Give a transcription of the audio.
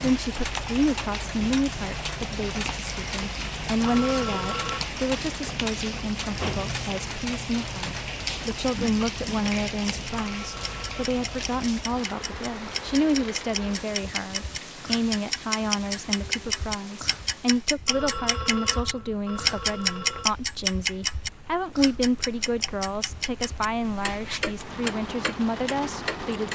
Then she took 3 new cots from the new cart for the babies to sleep in, and when they arrived they were just as cozy and comfortable as peas in a pod. The children looked at one another in surprise, for they had forgotten all about the boy. She knew he was studying very hard, aiming at high honors and the Cooper prize, and he took little part in the social doings of Redmond. "Aunt Jimsie, haven't we been pretty good girls, take us by and large these 3 winters you've mothered us?" pleaded